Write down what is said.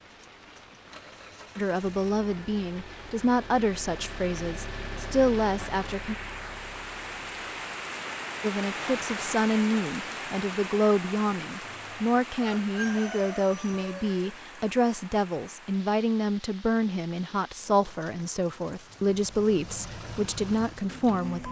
Of a beloved being does not utter such phrases, still less after with an eclipse of sun and moon, and of the globe yawning, nor can he, Negro though he may be, address devils, inviting them to burn him in hot sulphur, and so forth, religious beliefs which did not conform with